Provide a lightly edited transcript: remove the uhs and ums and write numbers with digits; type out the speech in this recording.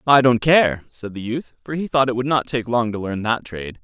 "I don't care," said the youth, for he thought it would not take long to learn that trade.